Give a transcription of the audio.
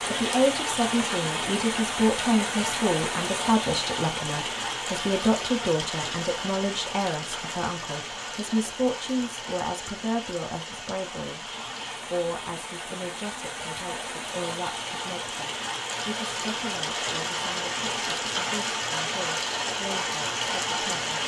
At the age of 17, Edith was brought home from school and established at Luckenough as the adopted daughter and acknowledged heiress of her uncle. His misfortunes were as proverbial as his bravery, or as his energetic hopes that ill luck could make them. He was speculated whether some of the pictures of the beasts on board,